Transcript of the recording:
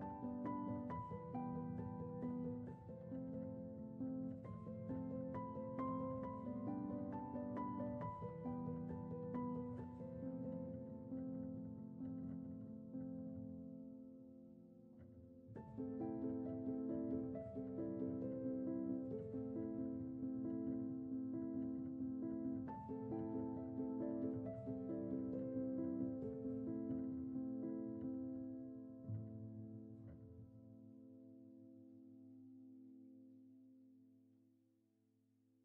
(no speech)